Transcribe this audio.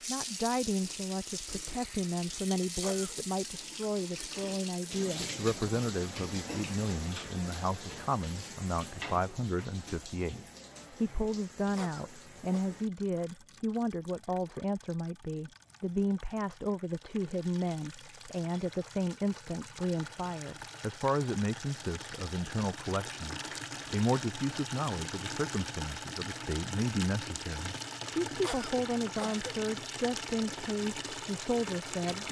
not guiding so much as protecting them from any blaze that might destroy this growing idea. The representatives of these 8 millions in the House of Commons amount to 558. He pulled his gun out, and as he did, he wondered what Ald's answer might be. The beam passed over the 2 hidden men, and at the same instant, Brian fired. As far as it may consist of internal collection, a more diffusive knowledge of the circumstances of the state may be necessary. These people hold on his arm, sir, just in case, the soldier said,